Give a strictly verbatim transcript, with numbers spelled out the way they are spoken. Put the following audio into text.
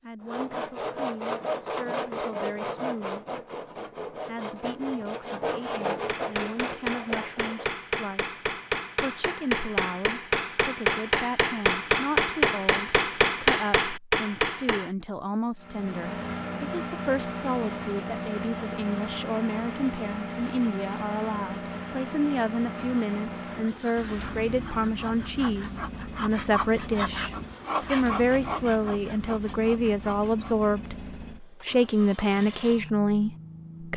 Add one cup of cream, stir until very smooth. Add the beaten yolks of eight eggs and one can of mushrooms sliced. For chicken pullao, take a good fat hen, not too old, cut up, and stew until almost tender. This is the first solid food that babies of English or American parents in India are allowed. Place in the oven a few minutes and serve with grated Parmesan cheese on a separate dish. Simmer very slowly until the gravy is all absorbed, shaking the pan occasionally.